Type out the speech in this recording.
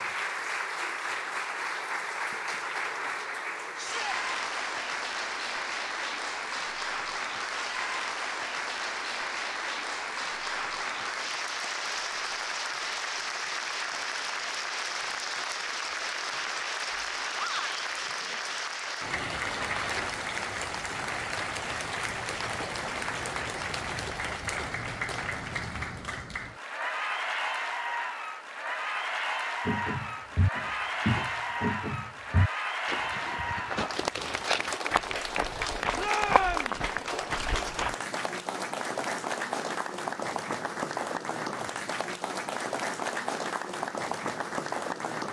(no speech)